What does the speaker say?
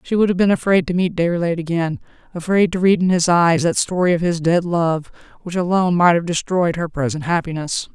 She would have been afraid to meet Déroulède again, afraid to read in his eyes that story of his dead love, which alone might have destroyed her present happiness.